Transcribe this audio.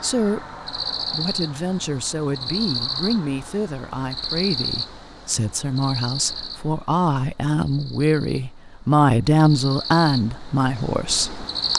Sir, what adventure so it be, bring me thither, I pray thee, said Sir Marhaus, for I am weary, my damsel and my horse.